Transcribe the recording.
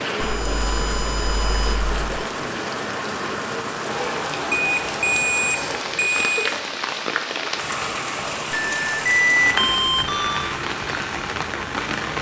(no speech)